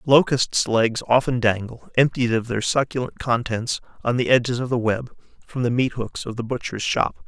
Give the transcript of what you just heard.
Locusts' legs often dangle, emptied of their succulent contents, on the edges of the web, from the meat hooks of the butcher's shop.